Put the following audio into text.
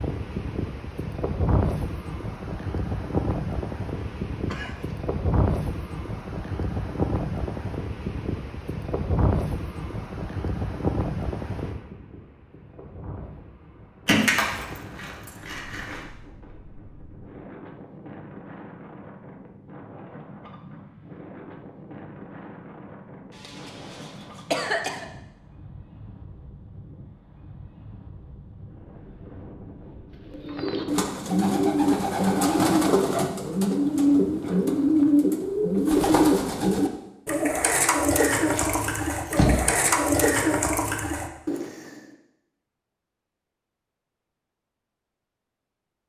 (no speech)